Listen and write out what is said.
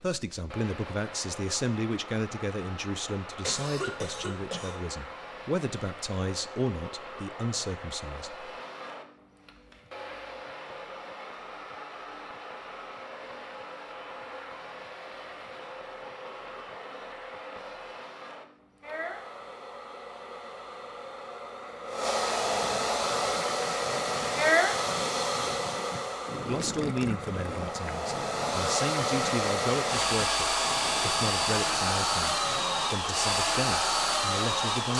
First example in the book of Acts is the assembly which gathered together in Jerusalem to decide the question which had arisen, whether to baptize or not the uncircumcised. Lost all meaning for men of our times, and the same duty of idolatrous worship, if not of relics and icons, from the Sabbath day, and the letter of the Bible.